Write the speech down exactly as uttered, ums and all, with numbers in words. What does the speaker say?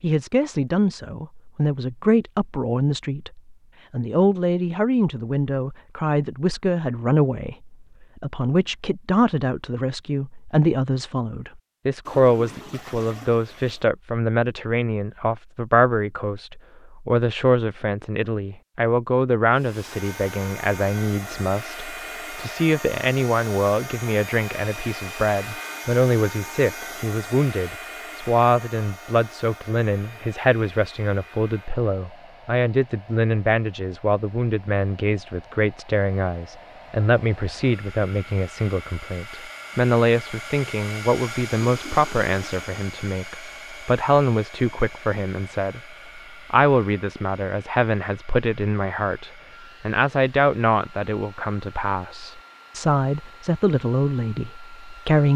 He had scarcely done so when there was a great uproar in the street, and the old lady, hurrying to the window, cried that Whisker had run away, upon which Kit darted out to the rescue, and the others followed. This coral was the equal of those fished up from the Mediterranean off the Barbary coast, or the shores of France and Italy. I will go the round of the city begging, as I needs must, to see if any one will give me a drink and a piece of bread. Not only was he sick, he was wounded. Swathed in blood-soaked linen, his head was resting on a folded pillow. I undid the linen bandages, while the wounded man gazed with great staring eyes, and let me proceed without making a single complaint. Menelaus was thinking what would be the most proper answer for him to make, but Helen was too quick for him, and said, I will read this matter as heaven has put it in my heart, and as I doubt not that it will come to pass. Sighed, said the little old lady, carrying